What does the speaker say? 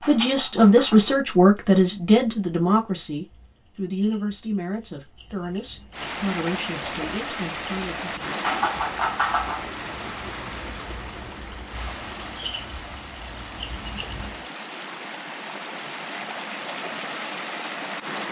The gist of this research work that is dead to the democracy through the university merits of thoroughness, moderation of statement, and parliamentarism.